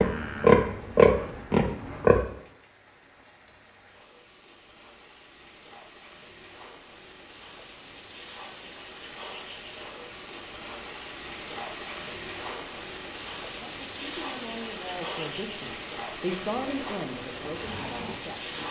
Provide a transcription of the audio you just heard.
Keeping along the wall for a distance, they saw at an end of a broken metal step.